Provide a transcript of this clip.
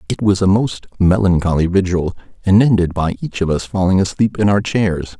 It was a most melancholy vigil, and ended by each of us falling asleep in our chairs.